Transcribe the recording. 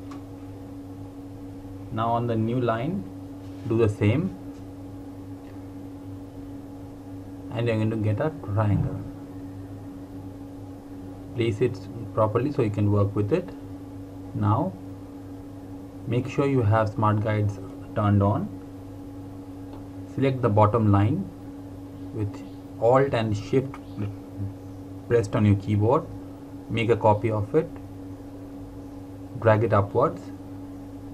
Now on the new line, do the same, and you're going to get a triangle. Place it properly so you can work with it. Now make sure you have smart guides turned on. Select the bottom line with Alt and Shift pressed on your keyboard. Make a copy of it, drag it upwards,